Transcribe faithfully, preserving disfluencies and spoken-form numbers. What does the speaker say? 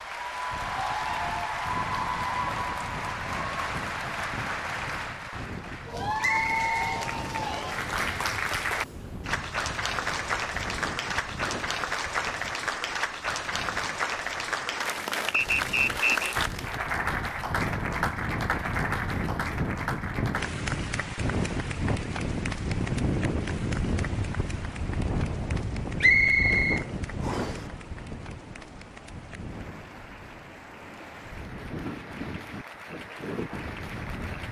(no speech)